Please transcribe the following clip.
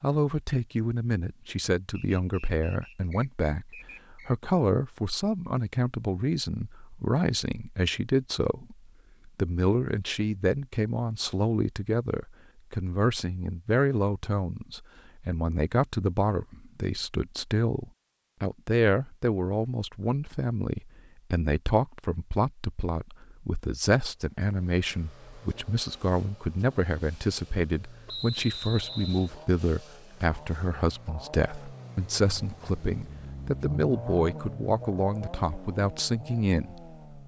"I'll overtake you in a minute," she said to the younger pair, and went back, her color, for some unaccountable reason, rising as she did so. The miller and she then came on slowly together, conversing in very low tones, and when they got to the bottom they stood still. Out there they were almost one family, and they talked from plot to plot with a zest and animation which Mrs. Garland could never have anticipated when she first removed thither after her husband's death. Incessant clipping, that the mill boy could walk along the top without sinking in.